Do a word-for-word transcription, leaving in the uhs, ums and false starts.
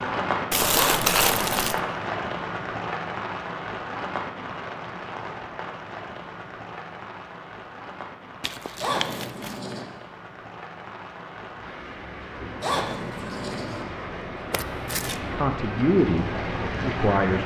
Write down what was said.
Contiguity requires